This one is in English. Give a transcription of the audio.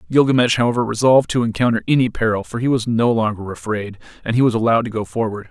Gilgamesh, however, resolved to encounter any peril, for he was no longer afraid, and he was allowed to go forward.